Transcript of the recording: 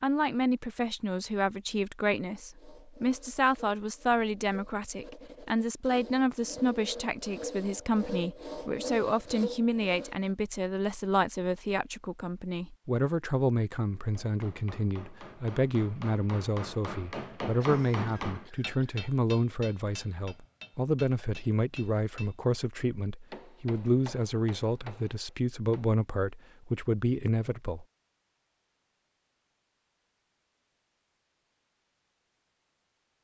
Unlike many professionals who have achieved greatness, Mr. Southard was thoroughly democratic, and displayed none of the snobbish tactics with his company which so often humiliate and embitter the lesser lights of a theatrical company. "Whatever trouble may come," Prince Andrew continued, "I beg you, Mademoiselle Sophie, whatever may happen, to turn to him alone for advice and help. All the benefit he might derive from a course of treatment he would lose as a result of the disputes about Bonaparte, which would be inevitable.